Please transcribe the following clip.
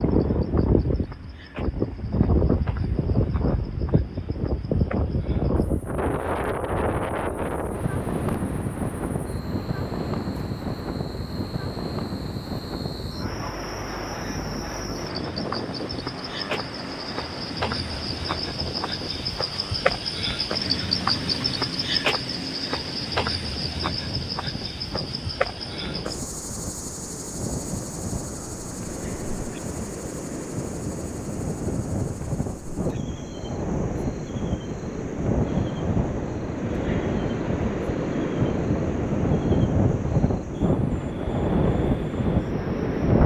(no speech)